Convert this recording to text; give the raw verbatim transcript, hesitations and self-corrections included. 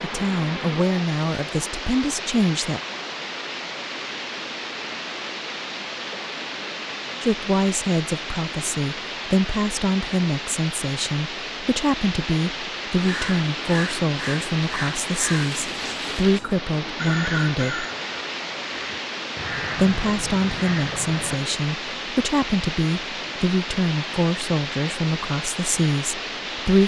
The town, aware now of the stupendous change that shook wise heads of prophecy, then passed on to the next sensation, which happened to be the return of four soldiers from across the seas, three crippled, one blinded. Then passed on to the next sensation, which happened to be the return of four soldiers from across the seas, three